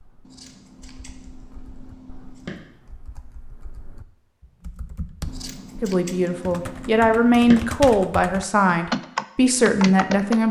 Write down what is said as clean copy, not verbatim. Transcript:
Beautiful, yet I remained cold by her side. Be certain that nothing